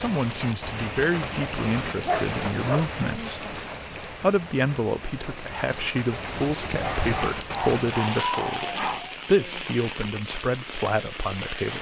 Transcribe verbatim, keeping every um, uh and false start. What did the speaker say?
Someone seems to be very deeply interested in your movements. Out of the envelope he took a half-sheet of foolscap paper, folded into fold. This he opened and spread flat upon the table.